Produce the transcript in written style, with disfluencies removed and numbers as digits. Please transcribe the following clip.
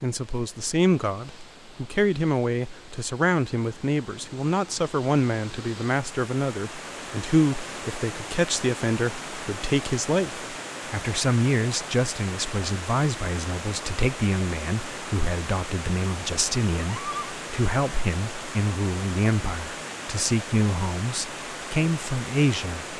and suppose the same God, who carried him away, to surround him with neighbors who will not suffer one man to be the master of another, and who, if they could catch the offender, would take his life. After some years, Justinus was advised by his nobles to take the young man, who had adopted the name of Justinian, to help him in ruling the empire. To seek new homes, came from Asia